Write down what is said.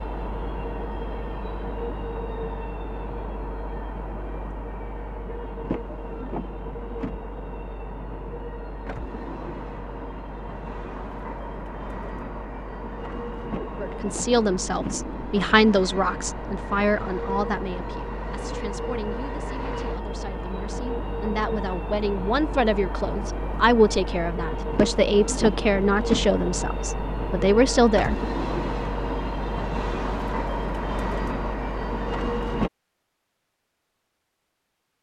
Conceal themselves behind those rocks and fire on all that may appear. As transporting you this evening to the other side of the Mercy, and that without wetting one thread of your clothes, I will take care of that. Which the apes took care not to show themselves, but they were still there.